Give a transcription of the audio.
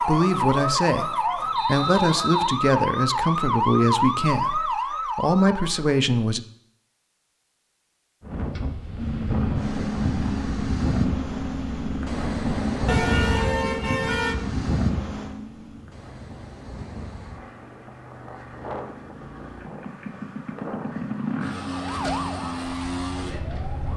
Believe what I say, and let us live together as comfortably as we can. All my persuasion was...